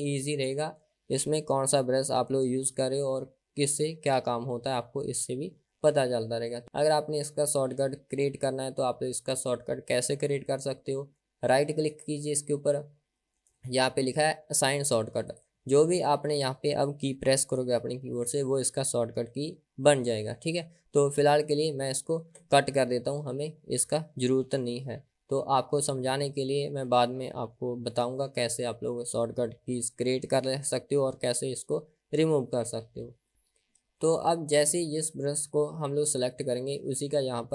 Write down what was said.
Easy रहेगा इसमें कौन सा ब्रश आप लोग यूज़ करें और किससे क्या काम होता है आपको इससे भी पता चलता रहेगा। अगर आपने इसका शॉर्टकट क्रिएट करना है तो आप इसका शॉर्टकट कैसे क्रिएट कर सकते हो, राइट क्लिक कीजिए इसके ऊपर, यहाँ पे लिखा है असाइन शॉर्टकट। जो भी आपने यहाँ पे अब की प्रेस करोगे अपने कीबोर्ड से वो इसका शॉर्टकट की बन जाएगा। ठीक है, तो फिलहाल के लिए मैं इसको कट कर देता हूँ, हमें इसका ज़रूरत नहीं है। तो आपको समझाने के लिए मैं बाद में आपको बताऊंगा कैसे आप लोग शॉर्टकट कीज क्रिएट कर सकते हो और कैसे इसको रिमूव कर सकते हो। तो अब जैसे इस ब्रश को हम लोग सेलेक्ट करेंगे उसी का यहाँ पर